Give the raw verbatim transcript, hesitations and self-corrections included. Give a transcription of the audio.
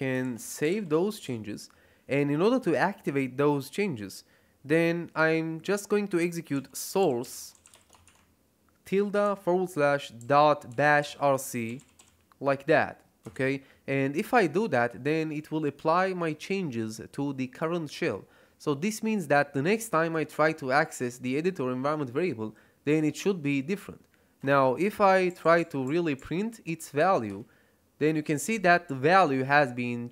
can save those changes, and in order to activate those changes, then I'm just going to execute source tilde forward slash dot bash rc like that, okay? And if I do that, then it will apply my changes to the current shell. So this means that the next time I try to access the editor environment variable, then it should be different. Now, if I try to really print its value, then you can see that the value has been